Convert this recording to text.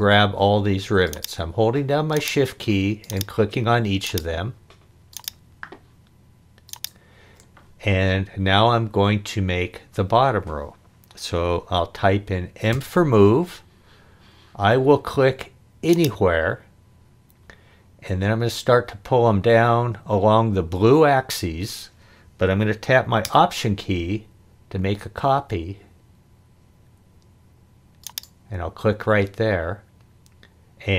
grab all these rivets. I'm holding down my shift key and clicking on each of them. And now I'm going to make the bottom row. So I'll type in M for move. I will click anywhere. And then I'm going to start to pull them down along the blue axes. But I'm going to tap my Option key to make a copy. And I'll click right there.